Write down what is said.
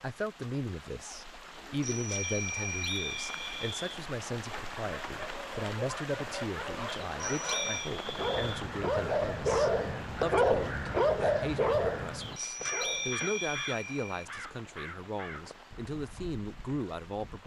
I felt the meaning of this, even in my then tender years, and such was my sense of propriety, that I mustered up a tear for each eye, which, I hope, answered the intended purpose. Loved Poland, I hated her oppressors. There was no doubt he idealized his country and her wrongs, until the theme grew out of all proportion.